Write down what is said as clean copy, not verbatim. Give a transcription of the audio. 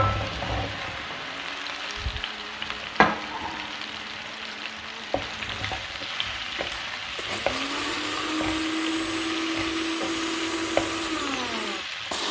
(no speech)